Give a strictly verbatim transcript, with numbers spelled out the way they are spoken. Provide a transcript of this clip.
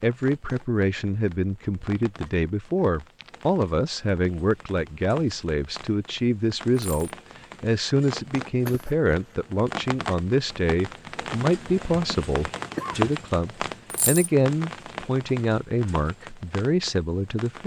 Every preparation had been completed the day before, all of us having worked like galley slaves to achieve this result as soon as it became apparent that launching on this day might be possible, to the club, and again pointing out a mark very similar to the